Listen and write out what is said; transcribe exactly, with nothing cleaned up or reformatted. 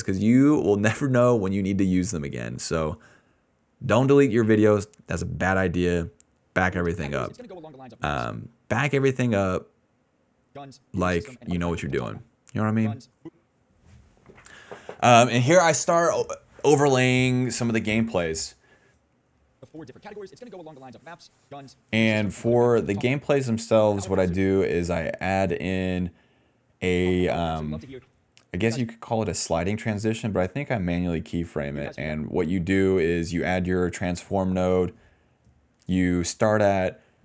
because you will never know when you need to use them again. So don't delete your videos. That's a bad idea. Back everything up. Um, back everything up like you know what you're doing. You know what I mean? Um, and here I start overlaying some of the gameplays. Four different categories. It's going to go along the lines of maps, guns. And for the gameplays themselves, what I do is I add in a, um, I guess you could call it a sliding transition, but I think I manually keyframe it. And what you do is you add your transform node. You start at